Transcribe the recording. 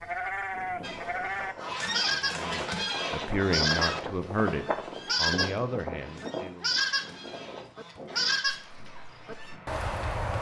appearing not to have heard it. On the other hand,